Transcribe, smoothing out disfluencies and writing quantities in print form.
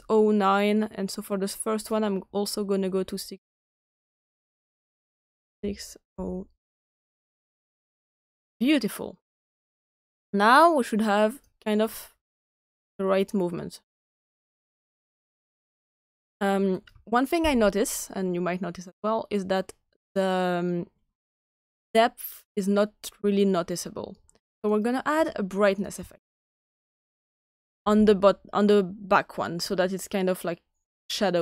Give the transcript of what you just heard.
09, and so for the first one I'm also gonna go to 6.0. Beautiful. Now we should have kind of the right movement. One thing I notice, and you might notice as well, is that the depth is not really noticeable. So we're gonna add a brightness effect on the back one, so that it's kind of like shadow.